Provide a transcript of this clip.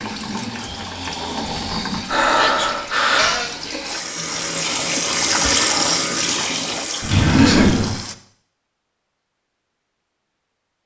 Exacto.